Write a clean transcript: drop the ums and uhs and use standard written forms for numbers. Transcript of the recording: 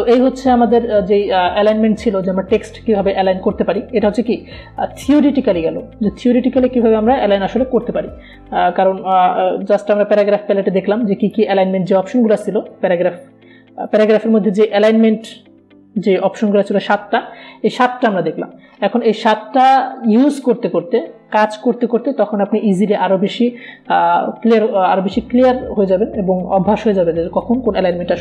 তো এই হচ্ছে আমাদের যে অ্যালাইনমেন্ট ছিল যে আমরা টেক্সট কিভাবে অ্যালাইন করতে পারি। এটা হচ্ছে কি থিওরিটিক্যালি গেল, যে থিওরিটিক্যালি কিভাবে আমরা অ্যালাইন আসলে করতে পারি। কারণ জাস্ট আমরা প্যারাগ্রাফ প্যালেটে দেখলাম যে কি কি অ্যালাইনমেন্ট যে অপশনগুলো ছিল প্যারাগ্রাফের মধ্যে যে অ্যালাইনমেন্ট যে অপশনগুলো ছিল 7টা, এই 7টা আমরা দেখলাম। এখন এই 7টা ইউজ করতে করতে কাজ করতে করতে তখন আপনি ইজিলি আরও বেশি ক্লিয়ার হয়ে যাবেন এবং অভ্যাস হয়ে যাবে যে কখন কোন অ্যালাইনমেন্ট